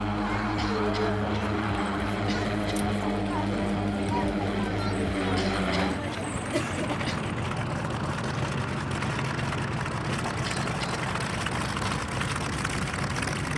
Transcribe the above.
(no speech)